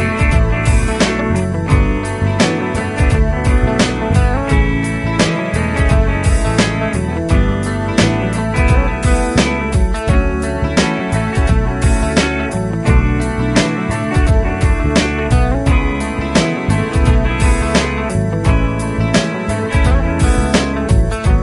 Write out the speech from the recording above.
(no speech)